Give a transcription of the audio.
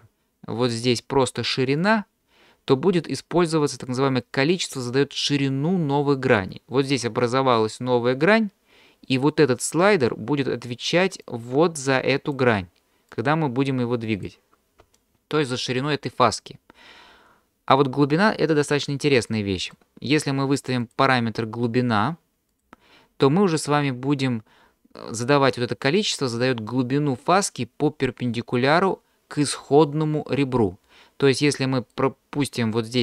вот здесь просто ширина, то будет использоваться так называемое количество, задает ширину новой грани. Вот здесь образовалась новая грань, и вот этот слайдер будет отвечать вот за эту грань, когда мы будем его двигать. То есть за ширину этой фаски. А вот глубина — это достаточно интересная вещь. Если мы выставим параметр глубина, то мы уже с вами будем задавать вот это количество, задает глубину фаски по перпендикуляру к исходному ребру. То есть если мы пропустим вот здесь